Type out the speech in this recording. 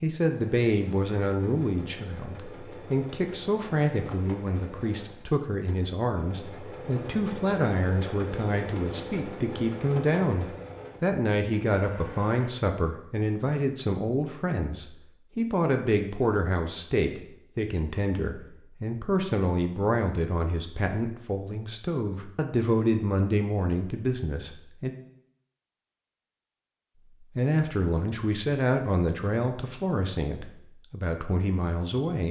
He said the babe was an unruly child, and kicked so frantically when the priest took her in his arms that 2 flat irons were tied to its feet to keep them down. That night he got up a fine supper and invited some old friends. He bought a big porterhouse steak, thick and tender, and personally broiled it on his patent folding stove. Devoted Monday morning to business, and after lunch we set out on the trail to Florissant, about 20 miles away.